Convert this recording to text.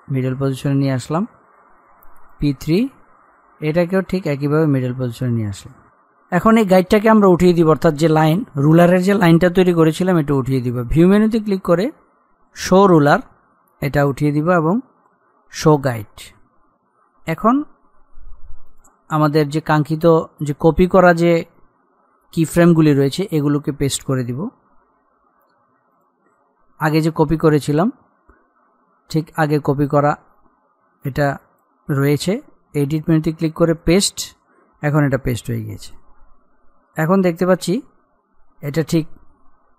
Middle পজিশনে নিয়ে আসলাম। P3 এটাকেও ঠিক একইভাবে মিডল পজিশনে নিয়ে আসলাম। এখন এই গাইডটাকে আমরা উঠিয়ে দিব, অর্থাৎ যে লাইন রুলারের যে লাইনটা তৈরি করেছিলাম এটা উঠিয়ে দিব। ভিউ মেনুতে ক্লিক করে শো রুলার এটা উঠিয়ে দিব এবং শো গাইড। এখন আমাদের যে কাঙ্ক্ষিত যে কপি করা যে কি ফ্রেমগুলি রয়েছে এগুলোকে পেস্ট করে দিব। আগে যে কপি করেছিলাম ঠিক আগে কপি করা এটা রয়েছে, এডিট মেনুতে ক্লিক করে পেস্ট, এখন এটা পেস্ট হয়ে গিয়েছে। এখন দেখতে পাচ্ছি এটা ঠিক